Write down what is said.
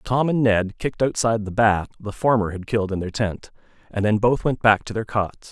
Tom and Ned kicked outside the bat the former had killed in their tent, and then both went back to their cots.